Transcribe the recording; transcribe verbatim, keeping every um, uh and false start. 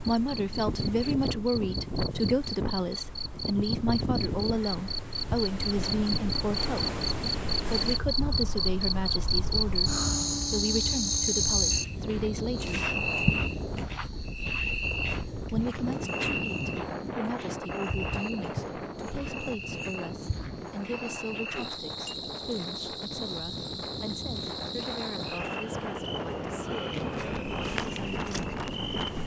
My mother felt very much worried to go to the Palace and leave my father all alone, owing to his being in poor health, but we could not disobey Her Majesty's order, so we returned to the Palace three days later. When we commenced to eat, Her Majesty ordered the eunuchs to place plates for us and give us silver chopsticks, spoons, et cetera, and said her the bearer thought this guest would like to see it. He was only drunk.